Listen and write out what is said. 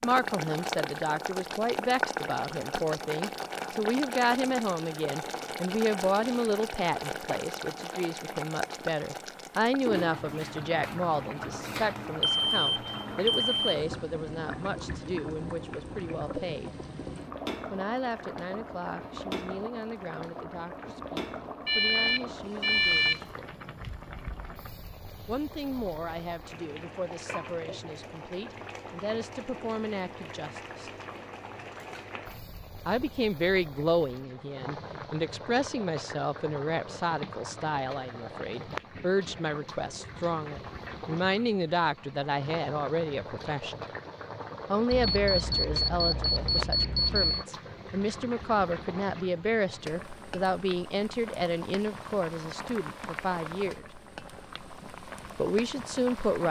Markleham said the doctor was quite vexed about him, poor thing, so we have got him at home again, and we have bought him a little patent place, which agrees with him much better. I knew enough of Mr. Jack Maldon to suspect from this account that it was a place where there was not much to do and which was pretty well paid. When I left at 9 o'clock, she was kneeling on the ground at the doctor's feet, putting on his shoes and gaiters for him. One thing more I have to do before this separation is complete, and that is to perform an act of justice. I became very glowing again, and expressing myself in a rhapsodical style, I am afraid, urged my request strongly, reminding the doctor that I had already a profession. Only a barrister is eligible for such preferments, and Mr. Micawber could not be a barrister without being entered at an Inn of Court as a student for 5 years. But we should soon put right